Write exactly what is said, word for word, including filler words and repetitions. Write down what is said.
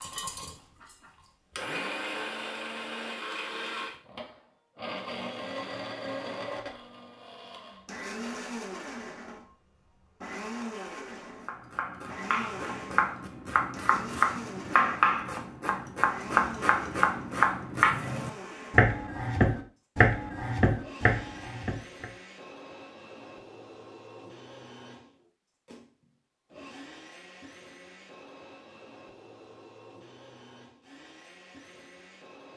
(no speech)